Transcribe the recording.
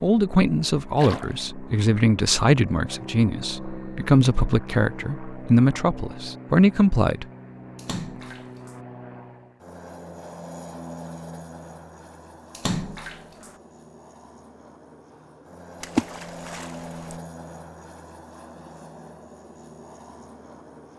old acquaintance of Oliver's, exhibiting decided marks of genius, becomes a public character in the metropolis. Barney complied.